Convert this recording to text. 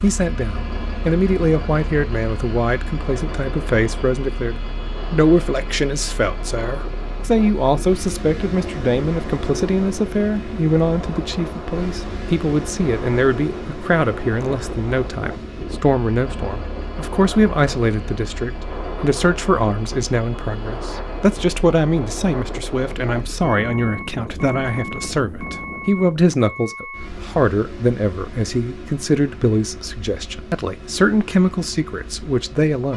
He sat down, and immediately a white-haired man with a wide, complacent type of face rose and declared, "No reflection is felt, sir." "So you also suspected Mr. Damon of complicity in this affair?" he went on to the chief of police. "People would see it, and there would be a crowd up here in less than no time, storm or no storm. Of course we have isolated the district, and a search for arms is now in progress." "That's just what I mean to say, Mr. Swift, and I'm sorry on your account that I have to serve it." He rubbed his knuckles harder than ever as he considered Billy's suggestion. Certain chemical secrets, which they alone